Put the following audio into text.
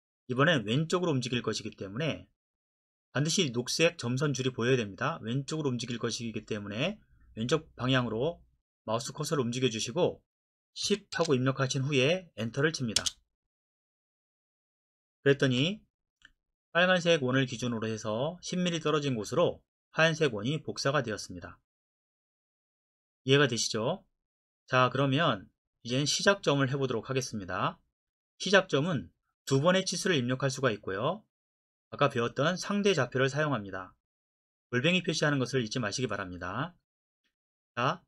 이번엔 왼쪽으로 움직일 것이기 때문에 반드시 녹색 점선 줄이 보여야 됩니다. 왼쪽으로 움직일 것이기 때문에 왼쪽 방향으로 마우스 커서를 움직여 주시고 Shift 하고 입력하신 후에 엔터를 칩니다. 그랬더니 빨간색 원을 기준으로 해서 10mm 떨어진 곳으로 하얀색 원이 복사가 되었습니다. 이해가 되시죠? 자, 그러면 이제는 시작점을 해보도록 하겠습니다. 시작점은 2번의 치수를 입력할 수가 있고요. 아까 배웠던 상대 좌표를 사용합니다. 골뱅이 표시하는 것을 잊지 마시기 바랍니다. 자,